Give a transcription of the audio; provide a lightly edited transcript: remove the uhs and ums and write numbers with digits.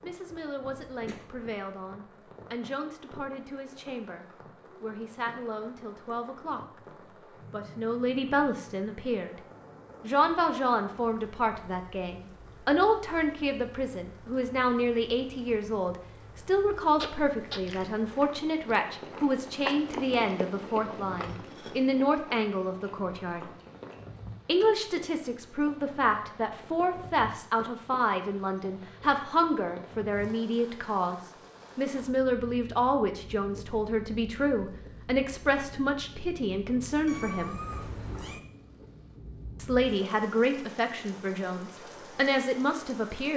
Mrs. Miller was at length prevailed on, and Jones departed to his chamber, where he sat alone till 12 o'clock, but no Lady Bellaston appeared. Jean Valjean formed a part of that gang. An old turnkey of the prison, who is now nearly 80 years old, still recalls perfectly that unfortunate wretch who was chained to the end of the 4th line, in the north angle of the courtyard. English statistics prove the fact that 4 thefts out of 5 in London have hunger for their immediate cause. Mrs. Miller believed all which Jones told her to be true, and expressed much pity and concern for him. This lady had a great affection for Jones, and as it must have appeared